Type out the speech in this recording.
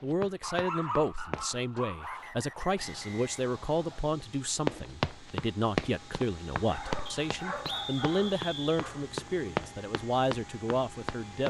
The world excited them both in the same way, as a crisis in which they were called upon to do something. They did not yet clearly know what. Then Belinda had learned from experience that it was wiser to go off with her devil